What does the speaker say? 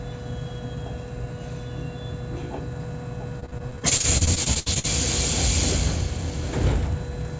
(no speech)